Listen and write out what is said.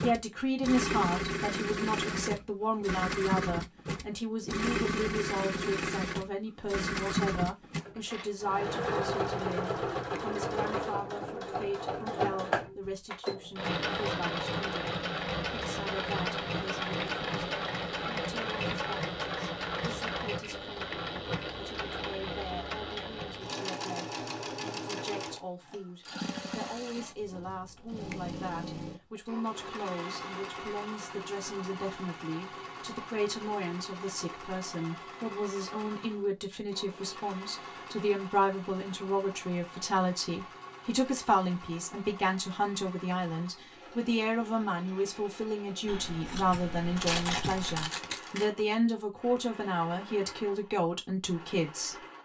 He had decreed in his heart that he would not accept the one without the other, and he was immovably resolved to accept of any person whatever who should desire to force him to live, from his grandfather, from fate, from hell, the restitution of his vanished kingdom. He decided that on his own refusal, he would tear off his bandages, dislocate his collarbone, that he would lay bare all the wounds which he had left, and would reject all food. There always is a last wound like that, which will not close, and which prolongs the dressing indefinitely, to the great annoyance of the sick person. What was his own inward definitive response to the unbribable interrogatory of fatality? He took his fowling piece and began to hunt over the island with the air of a man who is fulfilling a duty rather than enjoying a pleasure, and at the end of a quarter of an hour he had killed a goat and 2 kids.